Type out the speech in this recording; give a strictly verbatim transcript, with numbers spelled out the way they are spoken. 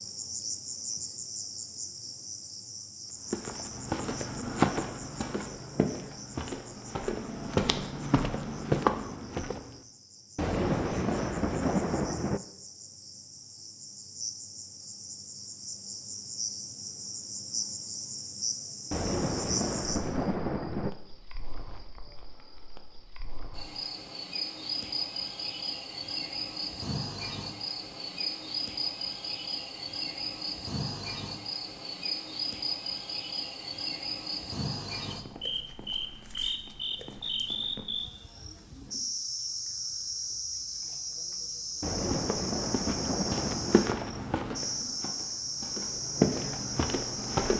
(no speech)